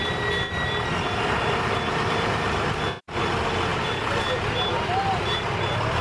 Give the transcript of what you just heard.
(no speech)